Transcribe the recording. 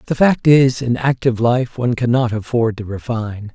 The fact is, in active life one cannot afford to refine.